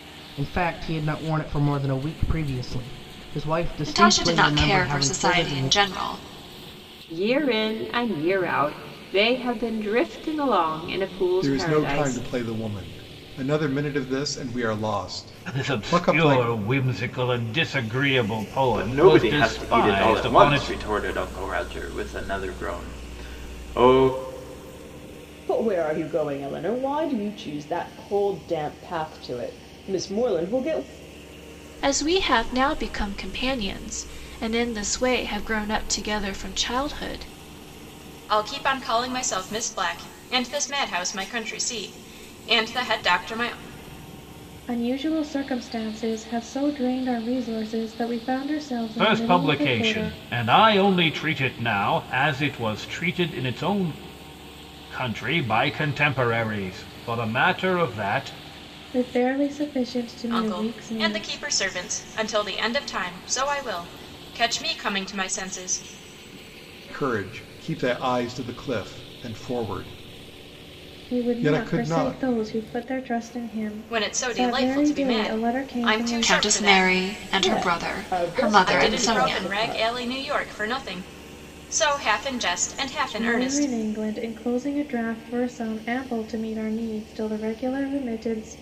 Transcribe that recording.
In fact, he had not worn it for more than a week previously. His wife distinctly remembered having Natasha did not care for society in general. Year in and year out, they have been drifting along in a fool's paradise. There is no time to play the woman. Another minute of this and we are lost. This obscure, whimsical, and disagreeable poem. Nobody has to eat it all at once, retorted Uncle Roger with another groan. Oh. But where are you going, Eleanor? Why do you choose that cold, damp path to it? Miss Moreland will get... As we have now become companions, and in this way have grown up together from childhood. I'll keep on calling myself Miss Black, and this madhouse my country seat, and the head doctor my... Unusual circumstances have so drained our resources that we found ourselves in first publication, and I only treat it now as it was treated in its own country by contemporaries. For the matter of that, with barely sufficient to meet a week's needs. And the keeper's servants, until the end of time, so I will. Catch me coming to my senses. Courage, keep thy eyes to the cliff, and forward. He would not forsake those who put their trust in him. When it's so delightful to be mad, I'm too sharp Countess Mary and her brother, her mother and Sonia. I didn't grow up in Rag Alley, New York for nothing. So half in jest and half in earnest. We were in England enclosing a draft for a sum ample to meet our needs till the regular remittance